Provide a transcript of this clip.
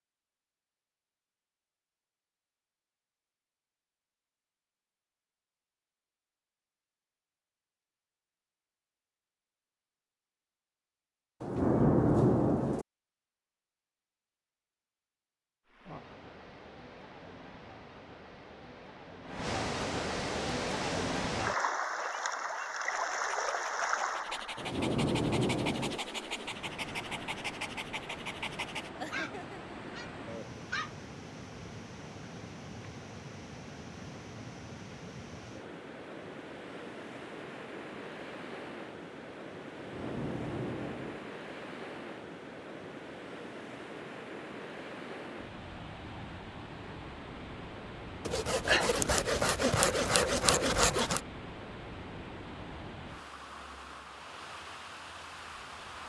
(no speech)